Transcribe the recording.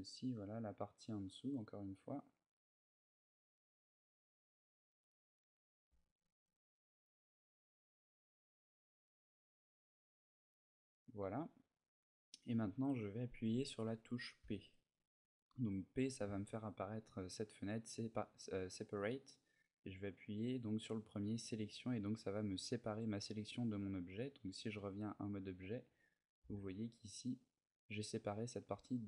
Ici, voilà la partie en dessous, encore une fois. Voilà. Et maintenant, je vais appuyer sur la touche P. Donc P, ça va me faire apparaître cette fenêtre Separate. Et je vais appuyer donc sur le premier Sélection, et donc ça va me séparer ma sélection de mon objet. Donc si je reviens en mode objet, vous voyez qu'ici, j'ai séparé cette partie